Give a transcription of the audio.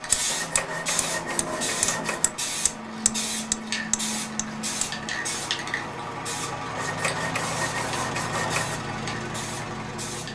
(no speech)